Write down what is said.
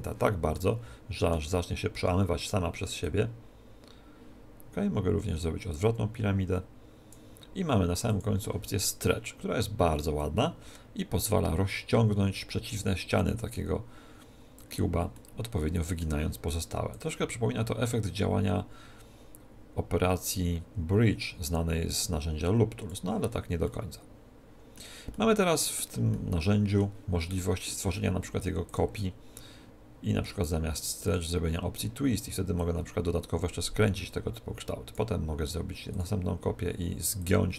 tak bardzo, że aż zacznie się przełamywać sama przez siebie. Ok, mogę również zrobić odwrotną piramidę. I mamy na samym końcu opcję stretch, która jest bardzo ładna i pozwala rozciągnąć przeciwne ściany takiego cube'a, odpowiednio wyginając pozostałe. Troszkę przypomina to efekt działania operacji bridge, znanej z narzędzia Loop Tools, no ale tak nie do końca. Mamy teraz w tym narzędziu możliwość stworzenia na przykład jego kopii i na przykład zamiast stretch zrobienia opcji twist i wtedy mogę na przykład dodatkowo jeszcze skręcić tego typu kształt. Potem mogę zrobić następną kopię i zgiąć